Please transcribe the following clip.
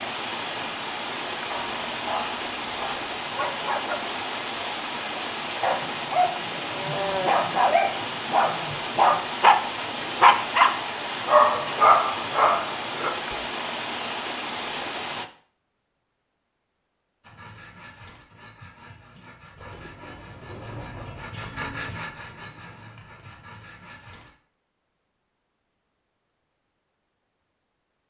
(no speech)